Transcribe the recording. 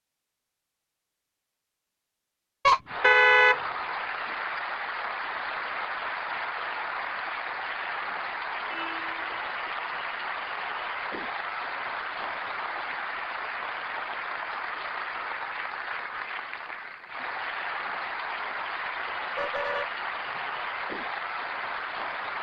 (no speech)